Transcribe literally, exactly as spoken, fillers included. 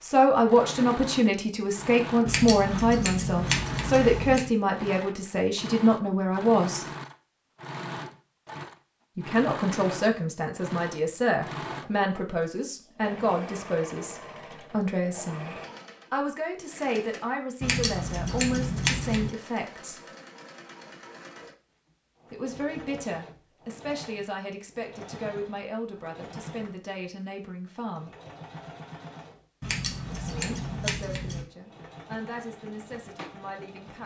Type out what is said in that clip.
So I watched an opportunity to escape once more and hide myself, so that Kirsty might be able to say she did not know where I was. You cannot control circumstances, my dear sir. Man proposes, and God disposes. Andreas sighed. I was going to say that I received a letter almost to the same effect. It was very bitter, especially as I had expected to go with my elder brother to spend the day at a neighbouring farm. "Yes, me," observed the Major, "and that is the necessity for my leaving Paris.